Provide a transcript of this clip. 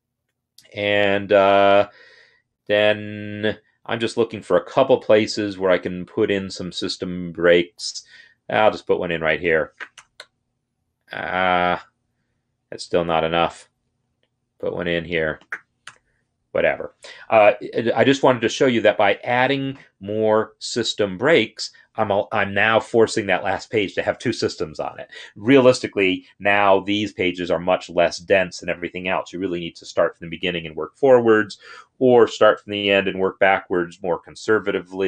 And then I'm just looking for a couple places where I can put in some system breaks. I'll just put one in right here. That's still not enough. Put one in here. Whatever. I just wanted to show you that by adding more system breaks, I'm now forcing that last page to have 2 systems on it. Realistically, now these pages are much less dense than everything else. You really need to start from the beginning and work forwards, or start from the end and work backwards more conservatively.